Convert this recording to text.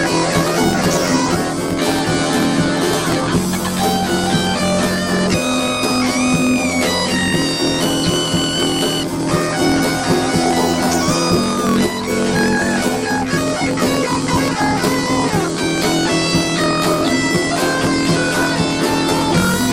(no speech)